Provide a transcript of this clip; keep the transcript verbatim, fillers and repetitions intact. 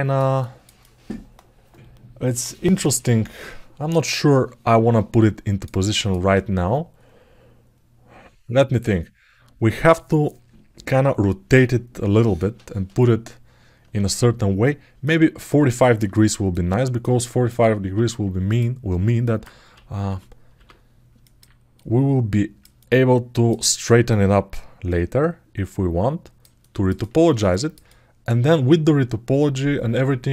And uh, it's interesting. I'm not sure I want to put it into position right now. Let me think. We have to kind of rotate it a little bit and put it in a certain way. Maybe forty-five degrees will be nice, because forty-five degrees will be mean will mean that uh, we will be able to straighten it up later if we want to retopologize it, and then with the retopology and everything